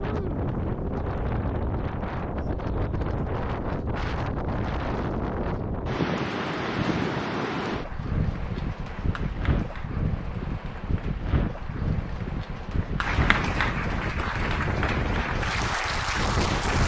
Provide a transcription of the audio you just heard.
(no speech)